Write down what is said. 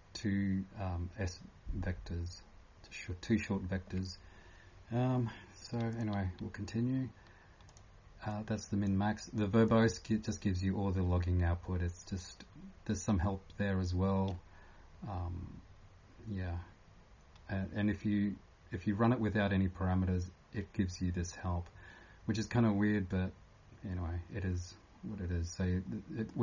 two S vectors, two short vectors. So anyway, we'll continue. That's the min-max. The verbose just gives you all the logging output. It's just, there's some help there as well. Yeah, and if you run it without any parameters, it gives you this help, which is kind of weird, but anyway, it is what it is. So